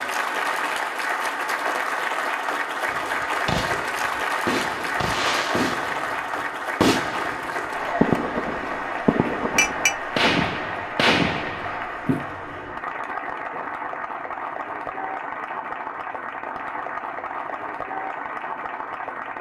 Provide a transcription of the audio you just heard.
(no speech)